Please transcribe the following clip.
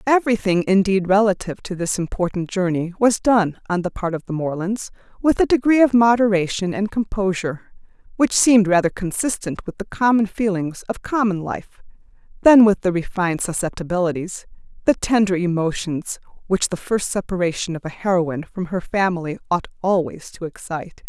Everything indeed relative to this important journey was done on the part of the Morlands with a degree of moderation and composure, which seemed rather consistent with the common feelings of common life than with the refined susceptibilities, the tender emotions which the first separation of a heroine from her family ought always to excite.